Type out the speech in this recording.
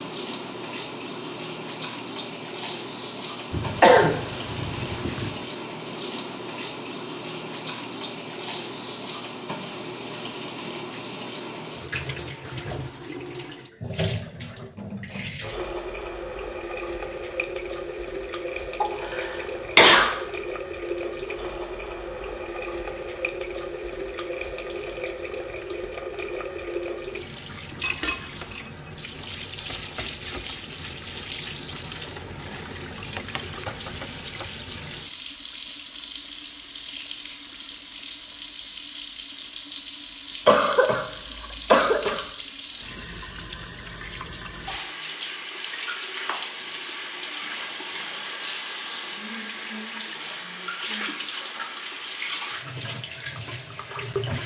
(no speech)